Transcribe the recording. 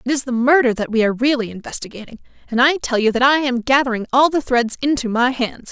It is the murder that we are really investigating, and I tell you that I am gathering all the threads into my hands.